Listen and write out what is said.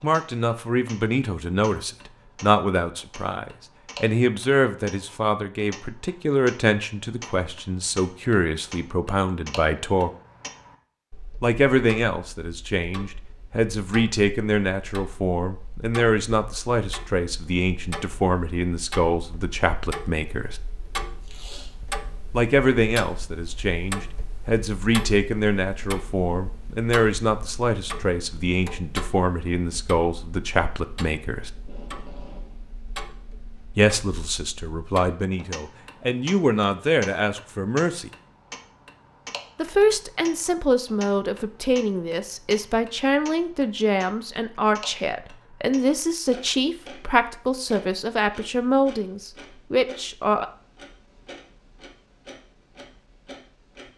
marked enough for even Benito to notice it, not without surprise, and he observed that his father gave particular attention to the questions so curiously propounded by Torque. Like everything else that has changed, heads have retaken their natural form, and there is not the slightest trace of the ancient deformity in the skulls of the chaplet makers. Like everything else that has changed, heads have retaken their natural form, and there is not the slightest trace of the ancient deformity in the skulls of the chaplet makers. "Yes, little sister," replied Benito, "and you were not there to ask for mercy." The first and simplest mode of obtaining this is by channeling the jambs and archhead, and this is the chief practical service of aperture moldings, which are